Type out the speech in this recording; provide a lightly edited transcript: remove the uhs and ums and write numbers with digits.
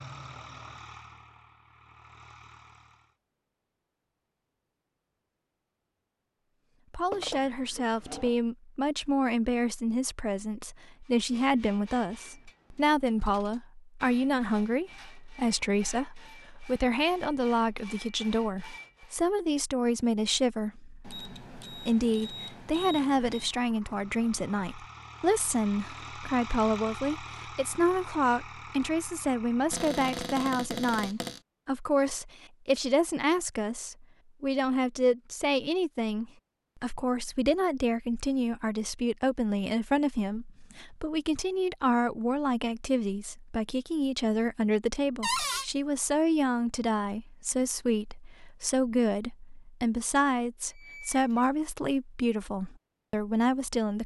Paula showed herself to be much more embarrassed in his presence than she had been with us. "Now then, Paula, are you not hungry?" asked Teresa, with her hand on the lock of the kitchen door. Some of these stories made us shiver. Indeed, they had a habit of straying into our dreams at night. "Listen," cried Paula boldly. "It's 9 o'clock, and Teresa said we must go back to the house at 9. Of course, if she doesn't ask us, we don't have to say anything." Of course, we did not dare continue our dispute openly in front of him, but we continued our warlike activities by kicking each other under the table. She was so young to die, so sweet, so good, and besides, so marvelously beautiful. When I was still in the